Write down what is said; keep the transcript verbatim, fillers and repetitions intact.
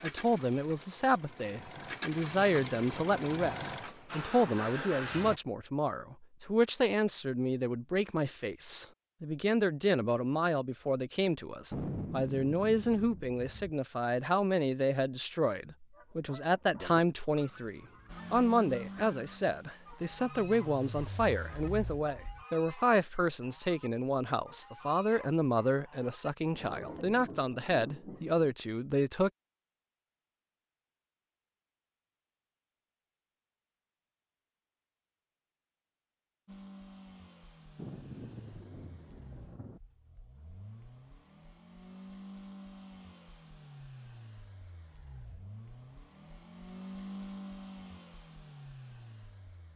I told them it was the Sabbath day, and desired them to let me rest, and told them I would do as much more tomorrow. To which they answered me they would break my face. They began their din about a mile before they came to us. By their noise and hooping they signified how many they had destroyed, which was at that time twenty-three. On Monday, as I said, they set their wigwams on fire and went away. There were five persons taken in one house, the father and the mother and a sucking child. They knocked on the head, the other two they took